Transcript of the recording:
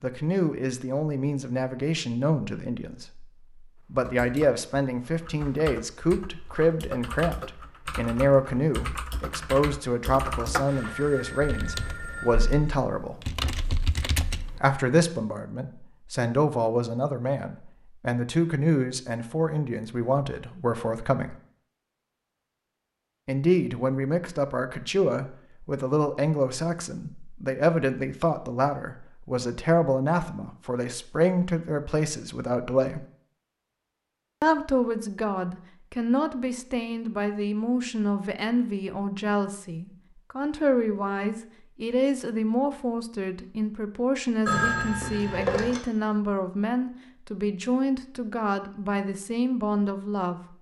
The canoe is the only means of navigation known to the Indians. But the idea of spending 15 days cooped, cribbed, and cramped in a narrow canoe, exposed to a tropical sun and furious rains, was intolerable. After this bombardment, Sandoval was another man, and the 2 canoes and 4 Indians we wanted were forthcoming. Indeed, when we mixed up our Quichua with a little Anglo-Saxon, they evidently thought the latter was a terrible anathema, for they sprang to their places without delay. Love towards God cannot be stained by the emotion of envy or jealousy. Contrariwise, it is the more fostered in proportion as we conceive a greater number of men to be joined to God by the same bond of love.